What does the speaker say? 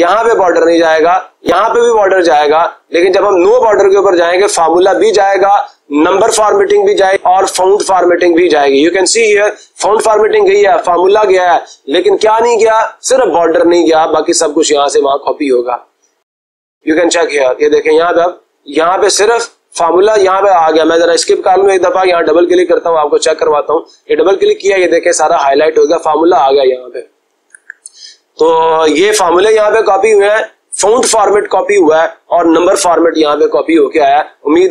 यहाँ पे बॉर्डर नहीं जाएगा, यहाँ पे भी बॉर्डर जाएगा, लेकिन जब हम नो बॉर्डर के ऊपर जाएंगे फार्मूला भी जाएगा, नंबर फॉर्मेटिंग भी जाएगी और फाउंड फॉर्मेटिंग भी जाएगी। You can see here found formatting गई है, फार्मूला गया है, लेकिन क्या नहीं गया, सिर्फ बॉर्डर नहीं गया, बाकी सब कुछ यहां से वहां कॉपी होगा। यू कैन चेक हियर, ये देखें यहाँ पे सिर्फ फार्मूला यहाँ पे आ गया। मैं जरा स्किप कर लूं एक दफा, यहाँ डबल क्लिक करता हूँ, आपको चेक करवाता हूँ। ये डबल क्लिक किया, ये देखें सारा हाईलाइट हो गया, फार्मूला आ गया यहाँ पे। तो ये फार्मूले यहाँ पे कॉपी हुए हैं, फाउंड फॉर्मेट कॉपी हुआ है और नंबर फॉर्मेट यहाँ पे कॉपी होके आया। उम्मीद